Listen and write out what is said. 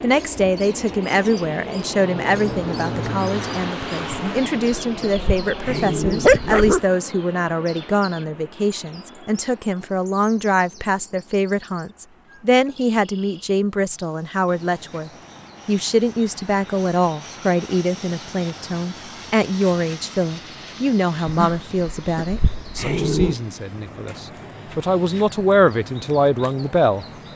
The next day they took him everywhere and showed him everything about the college and the place, and introduced him to their favorite professors, at least those who were not already gone on their vacations, and took him for a long drive past their favorite haunts. Then he had to meet Jane Bristol and Howard Letchworth. "You shouldn't use tobacco at all," cried Edith in a plaintive tone. "At your age, Philip. You know how Mamma feels about it." "Such a season," said Nicholas. "But I was not aware of it until I had rung the bell.